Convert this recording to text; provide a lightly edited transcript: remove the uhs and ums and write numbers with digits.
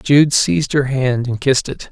Jude seized her hand and kissed it.